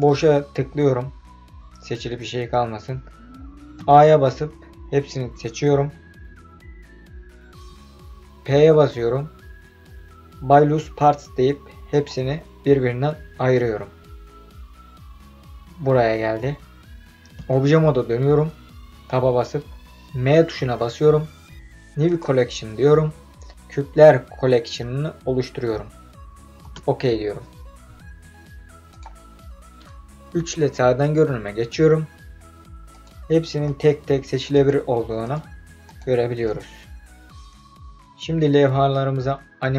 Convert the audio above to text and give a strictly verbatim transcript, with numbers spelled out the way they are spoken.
boşa tıklıyorum. Seçili bir şey kalmasın. A'ya basıp hepsini seçiyorum. P'ye basıyorum. By loose parts deyip hepsini birbirinden ayırıyorum. Buraya geldi. Obje moda dönüyorum. Tab'a basıp M tuşuna basıyorum. New Collection diyorum. Küpler Collection'ını oluşturuyorum. OK diyorum. üç ile sağdan görünüme geçiyorum. Hepsinin tek tek seçilebilir olduğunu görebiliyoruz. Şimdi levhalarımıza